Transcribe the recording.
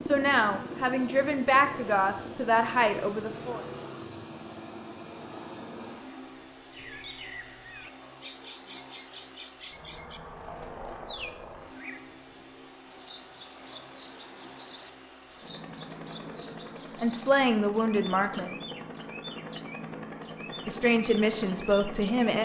So now, having driven back the Goths to that height over the forest, and slaying the wounded markmen, the strange admissions both to him and